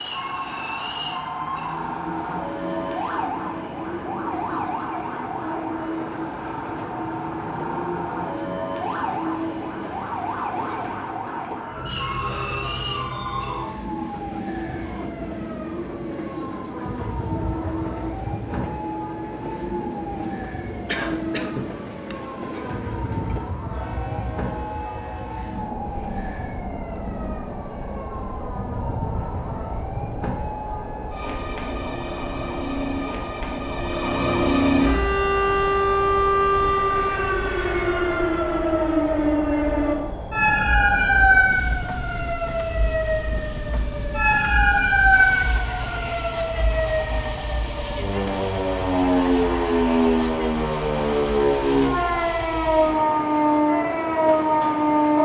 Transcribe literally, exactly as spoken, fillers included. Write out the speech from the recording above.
(no speech)